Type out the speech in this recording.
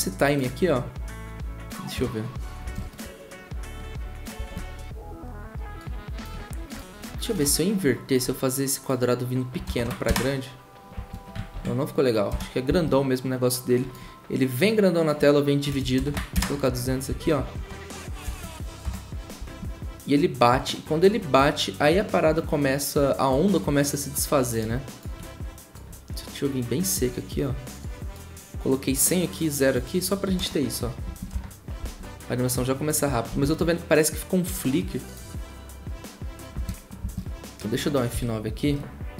Esse time aqui, ó. Deixa eu ver. Deixa eu ver se eu inverter, se eu fazer esse quadrado vindo pequeno pra grande. Não ficou legal. Acho que é grandão mesmo o negócio dele. Ele vem grandão na tela, vem dividido. Vou colocar 200 aqui, ó. E ele bate. Quando ele bate, aí a parada começa... A onda começa a se desfazer, né? Deixa eu vir bem seco aqui, ó. Coloquei 100 aqui, 0 aqui, só pra gente ter isso, ó. A animação já começa rápido. Mas eu tô vendo que parece que ficou um flicker. Então deixa eu dar um F9 aqui.